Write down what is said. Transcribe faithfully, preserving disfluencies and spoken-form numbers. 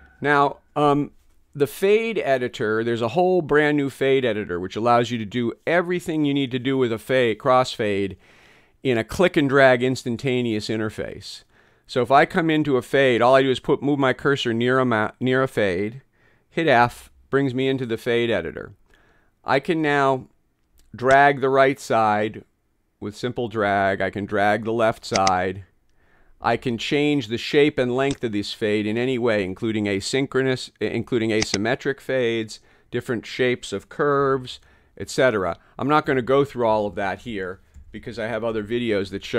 Now, um, the fade editor, there's a whole brand new fade editor which allows you to do everything you need to do with a fade, crossfade in a click and drag instantaneous interface. So if I come into a fade, all I do is put move my cursor near a, near a fade, hit F, brings me into the fade editor. I can now drag the right side with simple drag. I can drag the left side. I can change the shape and length of this fade in any way, including asynchronous, including asymmetric fades, different shapes of curves, et cetera. I'm not going to go through all of that here because I have other videos that show